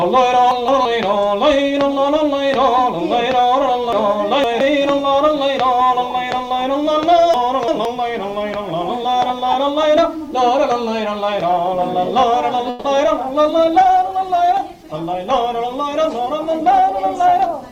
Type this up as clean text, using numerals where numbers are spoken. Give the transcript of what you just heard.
(no speech)